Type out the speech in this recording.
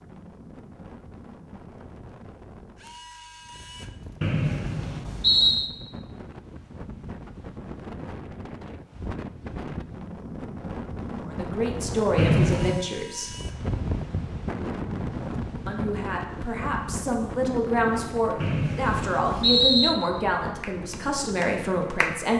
Great story of his adventures. One who had perhaps some little grounds for, after all, he had been no more gallant than was customary from a prince, and